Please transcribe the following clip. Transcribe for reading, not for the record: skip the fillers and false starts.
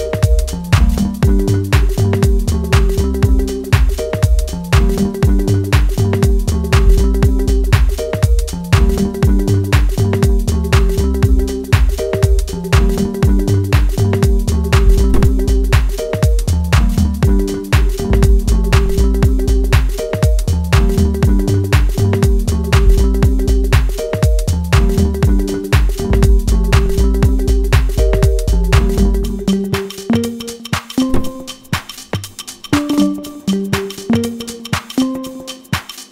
(no speech)